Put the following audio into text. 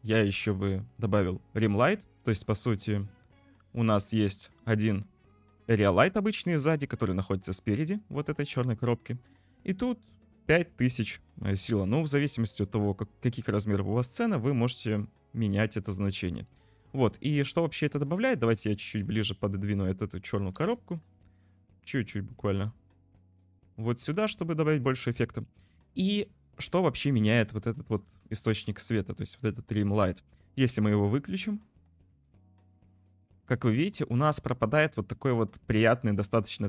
я еще бы добавил Rim Light. То есть, по сути, у нас есть один Area Light обычный сзади, который находится спереди вот этой черной коробки. И тут 5000 сила. Ну, в зависимости от того, каких размеров у вас сцена, вы можете менять это значение. Вот, и что вообще это добавляет? Давайте я чуть-чуть ближе пододвину эту черную коробку. Чуть-чуть буквально. Вот сюда, чтобы добавить больше эффекта. И что вообще меняет вот этот вот источник света, то есть вот этот Rim Light? Если мы его выключим, как вы видите, у нас пропадает вот такой вот приятный достаточно